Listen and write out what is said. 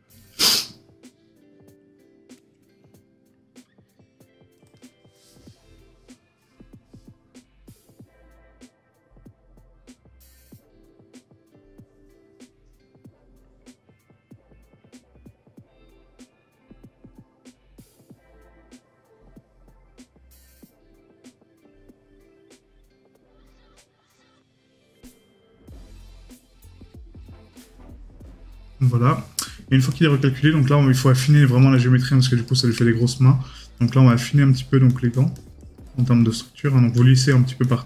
Voilà, et une fois qu'il est recalculé, donc là il faut affiner vraiment la géométrie, hein, parce que du coup ça lui fait des grosses mains. Donc là on va affiner un petit peu donc les gants en termes de structure, hein, donc vous lissez un petit peu par